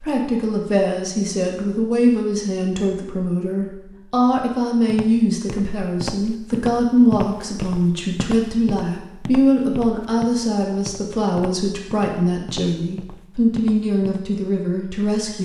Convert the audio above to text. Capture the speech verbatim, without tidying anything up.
"Practical affairs," he said, with a wave of his hand toward the promoter, "are, if I may use the comparison, the garden walks upon which we tread through life, viewing upon either side of us the flowers which brighten that journey. And to be near enough to the river to rescue